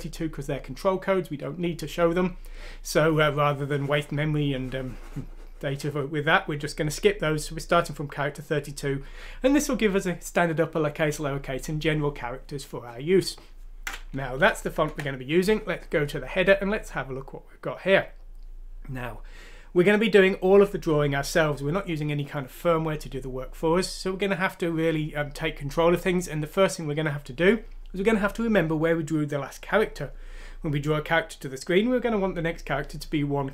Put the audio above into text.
to, because they're control codes. We don't need to show them. So rather than waste memory and data with that, we're just going to skip those. So we're starting from character 32, and this will give us a standard uppercase, lowercase and general characters for our use. Now that's the font we're going to be using. Let's go to the header and let's have a look what we've got here. Now we're going to be doing all of the drawing ourselves. We're not using any kind of firmware to do the work for us, so we're going to have to really take control of things. And the first thing we're going to have to do is we're going to have to remember where we drew the last character. When we draw a character to the screen, we're going to want the next character to be one